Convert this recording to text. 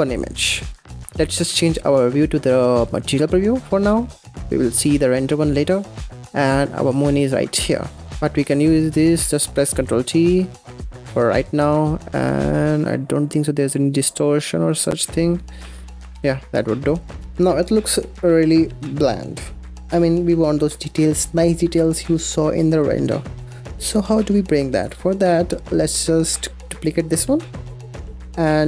one image. Let's just change our view to the material preview for now. We will see the render one later. And our moon is right here, but we can use this. Just press Ctrl T for right now, and I don't think so there's any distortion or such thing. Yeah, that would do. Now it looks really bland. I mean, we want those details, nice details you saw in the render. So how do we bring that? For that, let's just duplicate this one and